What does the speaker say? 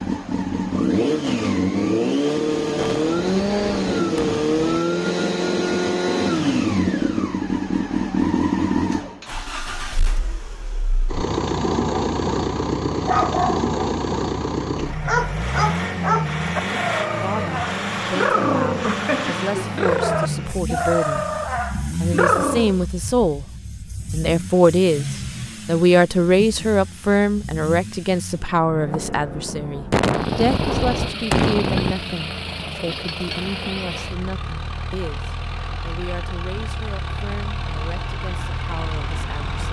Less force to support a burden, and it is the same with the soul, and therefore it is that we are to raise her up firm and erect against the power of this adversary. Death is less to be feared than nothing, if there could be anything less than nothing. It is that we are to raise her up firm and erect against the power of this adversary.